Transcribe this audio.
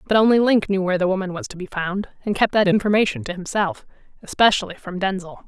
But only Link knew where the woman was to be found, and kept that information to himself, especially from Denzel.